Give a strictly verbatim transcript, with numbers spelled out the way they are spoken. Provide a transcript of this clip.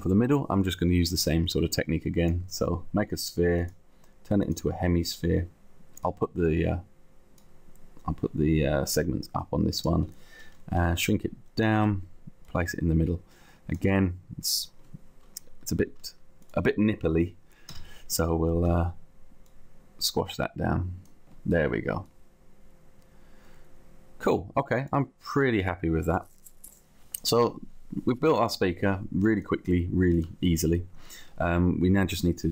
For the middle, I'm just going to use the same sort of technique again. So make a sphere, turn it into a hemisphere. I'll put the uh, I'll put the uh, segments up on this one, uh, shrink it down, place it in the middle. Again, it's it's a bit a bit nipply, so we'll uh, squash that down. There we go. Cool. Okay, I'm pretty happy with that. So we've built our speaker really quickly, really easily. Um, we now just need to